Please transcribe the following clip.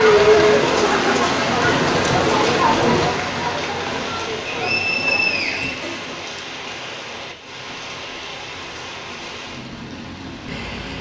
(no speech)